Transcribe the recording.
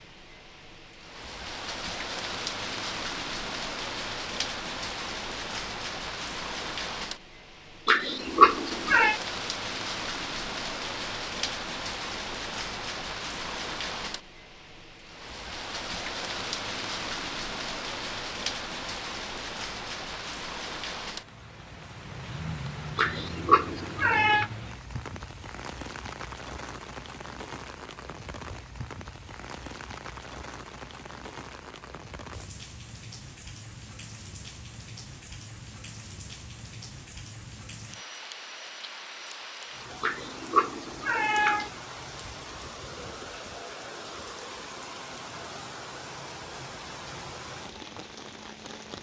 (no speech)